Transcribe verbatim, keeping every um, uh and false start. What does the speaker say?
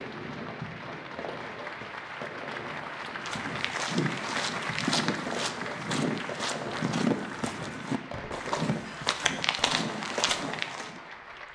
(no speech)